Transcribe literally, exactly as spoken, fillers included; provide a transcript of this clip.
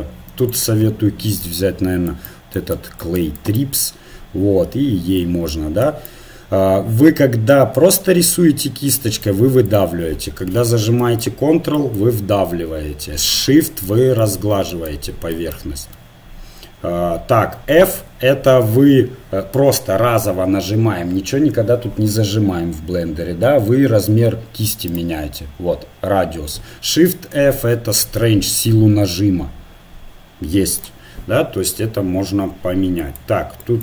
Тут советую кисть взять, наверное, вот этот клей трипс. Вот, и ей можно, да. Вы когда просто рисуете кисточкой, вы выдавливаете. Когда зажимаете контрол, вы вдавливаете. Shift вы разглаживаете поверхность. Так, F это вы просто разово нажимаем. Ничего никогда тут не зажимаем в блендере, да. Вы размер кисти меняете. Вот, радиус. Shift F это stretch, силу нажима. Есть. Да, то есть это можно поменять. Так, тут